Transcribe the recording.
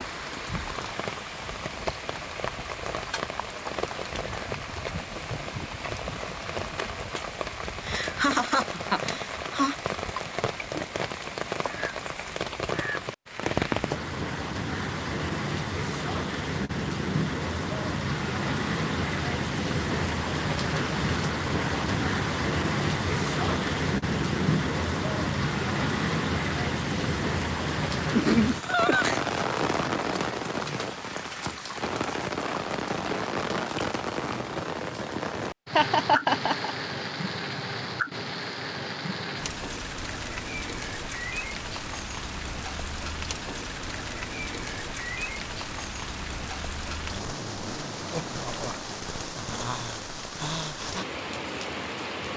(no speech)